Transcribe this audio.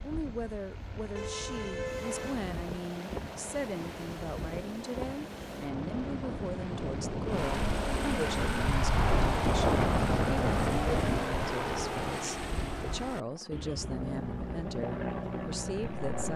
Only whether she, Miss Gwen, said anything about writing today, and nimbly before them towards the girl, which had been his contemplation, he went to his face. But Charles, who just then happened to enter, perceived that